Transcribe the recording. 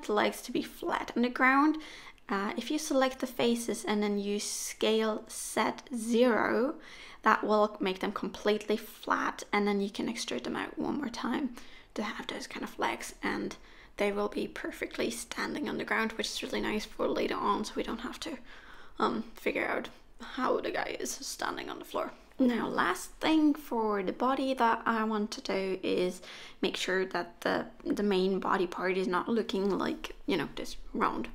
likes to be flat on the ground. If you select the faces and then use scale set 0, that will make them completely flat, and then you can extrude them out one more time to have those kind of legs, and they will be perfectly standing on the ground, which is really nice for later on, so we don't have to figure out how the guy is standing on the floor. Now, last thing for the body that I want to do is make sure that the main body part is not looking like, you know, this round